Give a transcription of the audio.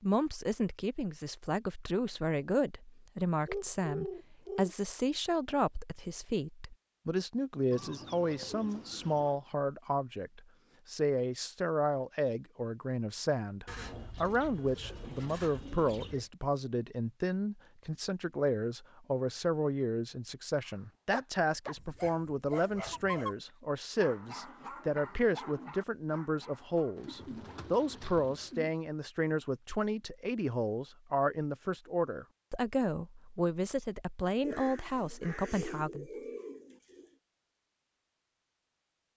"Mumps isn't keeping this flag of truce very good," remarked Sam, as the seashell dropped at his feet. "But its nucleus is always some small, hard object, say a sterile egg or a grain of sand, around which the mother of pearl is deposited in thin, concentric layers over several years in succession. That task is performed with 11 strainers, or sieves, that are pierced with different numbers of holes. Those pearls staying in the strainers with 20 to 80 holes are in the first order." Ago, we visited a plain old house in Copenhagen.